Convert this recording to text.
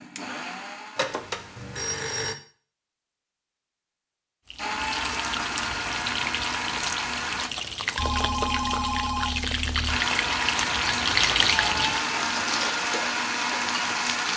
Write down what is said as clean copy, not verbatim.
(no speech)